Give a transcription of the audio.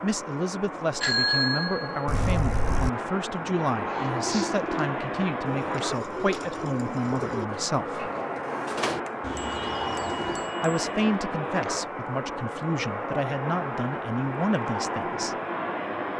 Miss Elizabeth Lester became a member of our family on the 1st of July, and has since that time continued to make herself quite at home with my mother and myself. I was fain to confess, with much confusion, that I had not done any one of these things.